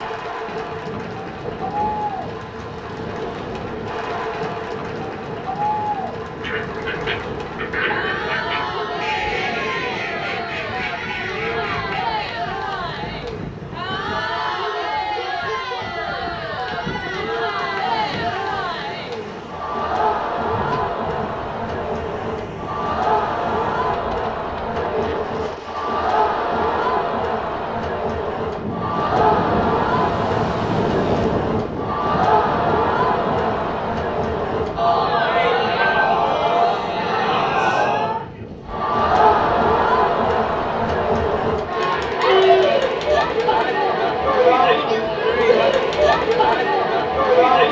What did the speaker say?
(no speech)